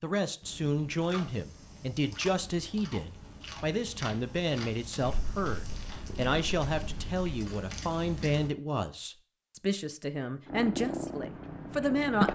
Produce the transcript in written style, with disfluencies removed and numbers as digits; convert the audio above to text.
The rest soon joined him, and did just as he did. By this time the band made itself heard, and I shall have to tell you what a fine band it was. Suspicious to him, and justly, for the man ought